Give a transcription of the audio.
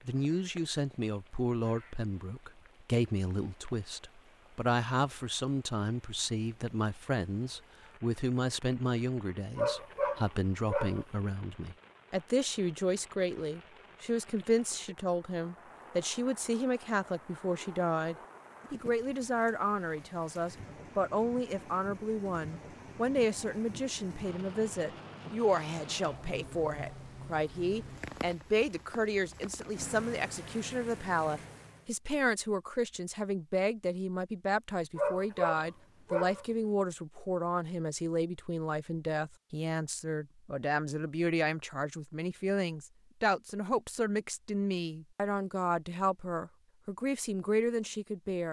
The news you sent me of poor Lord Pembroke gave me a little twist, but I have for some time perceived that my friends, with whom I spent my younger days, have been dropping around me. At this she rejoiced greatly. She was convinced, she told him, that she would see him a Catholic before she died. He greatly desired honor, he tells us, but only if honorably won. One day a certain magician paid him a visit. "Your head shall pay for it," cried he, and bade the courtiers instantly summon the executioner to the palace. His parents, who were Christians, having begged that he might be baptized before he died, the life-giving waters were poured on him as he lay between life and death. He answered, "O damsel of beauty, I am charged with many feelings. Doubts and hopes are mixed in me." Cried on God to help her. Her grief seemed greater than she could bear.